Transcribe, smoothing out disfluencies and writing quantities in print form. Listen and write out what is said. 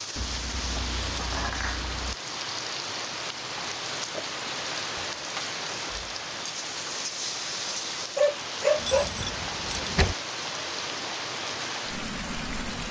(no speech)